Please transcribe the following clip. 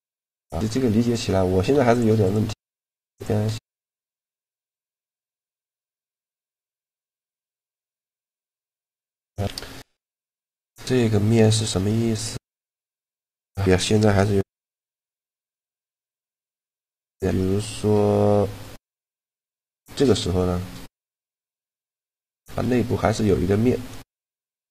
这个理解起来，我现在还是有点问题。这个面是什么意思？现在还是有，比如说这个时候呢，它内部还是有一个面。